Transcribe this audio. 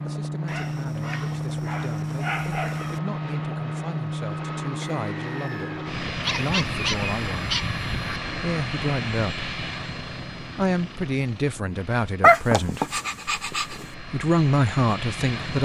The systematic manner in which this was done made me think that he did not need to confine himself to 2 sides of London. Life is all I want. Here he brightened up. I am pretty indifferent about it at present. It wrung my heart to think that